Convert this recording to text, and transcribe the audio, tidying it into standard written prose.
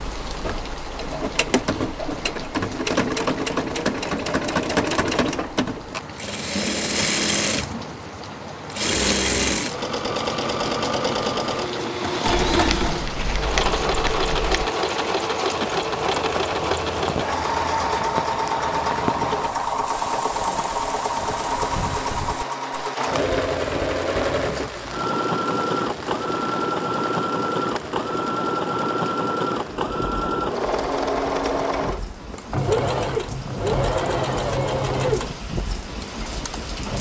(no speech)